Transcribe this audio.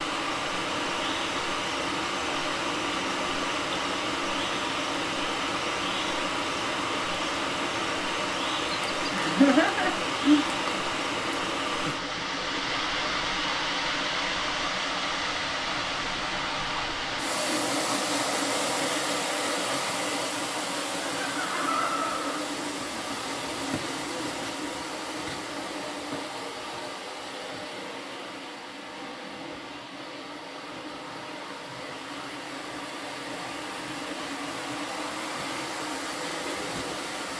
(no speech)